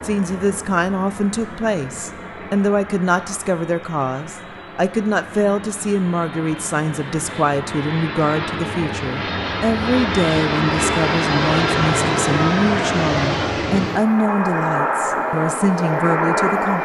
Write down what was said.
Scenes of this kind often took place, and though I could not discover their cause, I could not fail to see in Marguerite signs of disquietude in regard to the future. Every day one discovers in one's mistress a new charm and unknown delights, or assenting verbally to the